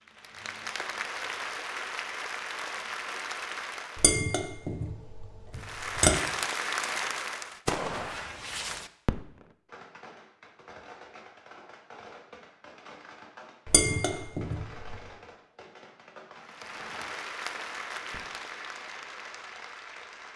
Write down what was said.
(no speech)